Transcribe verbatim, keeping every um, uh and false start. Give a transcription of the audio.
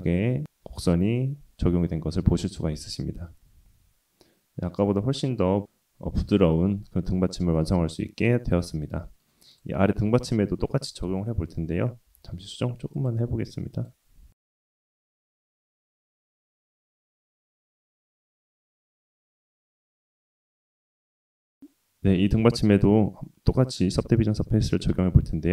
곡선이 적용이 된 것을 보실 수가 있으십니다. 아까보다 훨씬 더 부드러운 그런 등받침을 완성할 수 있게 되었습니다. 이 아래 등받침에도 똑같이 적용을 해볼 텐데요. 잠시 수정 조금만 해보겠습니다. 네, 이 등받침에도 똑같이 서브디비전 서페이스를 적용해 볼 텐데요.